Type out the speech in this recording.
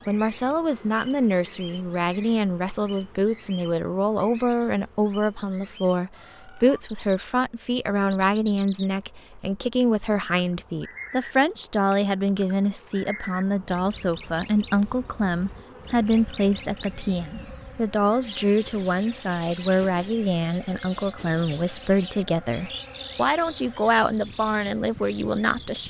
When Marcella was not in the nursery, Raggedy Ann wrestled with Boots and they would roll over and over upon the floor, Boots with her front feet around Raggedy Ann's neck and kicking with her hind feet. The French dolly had been given a seat upon the doll sofa and Uncle Clem had been placed at the piano. The dolls drew to one side where Raggedy Ann and Uncle Clem whispered together. "Why don't you go out in the barn and live where you will not disturb